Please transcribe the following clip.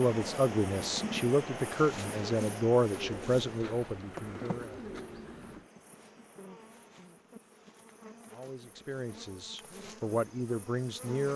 of its ugliness, she looked at the curtain as at a door that should presently open between her and all these experiences for what either brings near